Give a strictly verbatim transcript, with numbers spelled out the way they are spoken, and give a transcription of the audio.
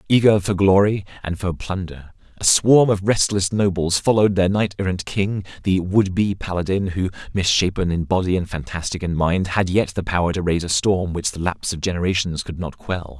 eager for glory and for plunder. A swarm of restless nobles followed their knight-errant king, the would-be paladin who, misshapen in body and fantastic in mind, had yet the power to raise a storm which the lapse of generations could not quell.